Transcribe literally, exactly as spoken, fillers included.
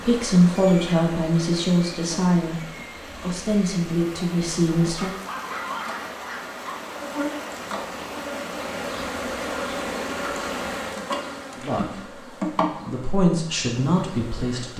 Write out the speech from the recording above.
Hickson followed her by Missus Shaw's desire, ostensibly to receive instruction. But the points should not be placed